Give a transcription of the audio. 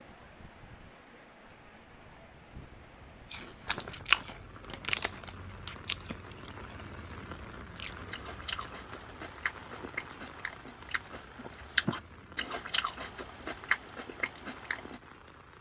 (no speech)